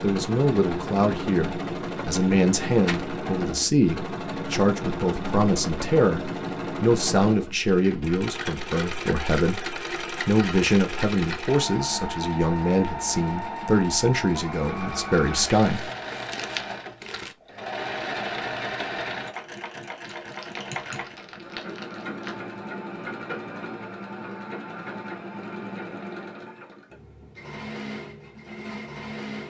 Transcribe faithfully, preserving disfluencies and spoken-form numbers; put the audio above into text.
There was no little cloud here, as a man's hand over the sea, charged with both promise and terror, no sound of chariot wheels from earth or heaven, no vision of heavenly horses such as a young man had seen thirty centuries ago in its very sky.